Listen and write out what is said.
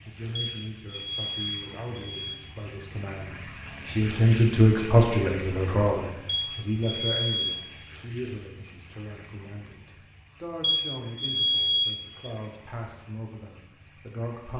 The generation meter of Sophie was outraged by this command. She attempted to expostulate with her father, but he left her anyway, reiterating his tyrannical mandate. Stars shone in intervals as the clouds passed from over them. The dark